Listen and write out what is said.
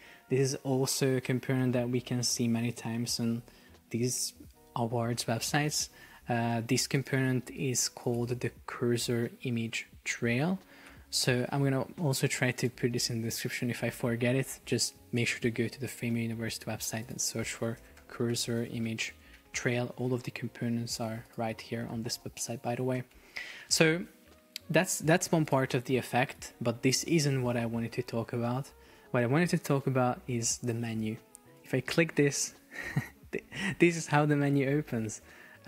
This is also a component that we can see many times on these awards websites. This component is called the cursor image trail. So I'm going to also try to put this in the description. If I forget it, just make sure to go to the Fame University website and search for cursor image trail. All of the components are right here on this website, by the way. So that's one part of the effect, but this isn't what I wanted to talk about. What I wanted to talk about is the menu. If I click this, this is how the menu opens.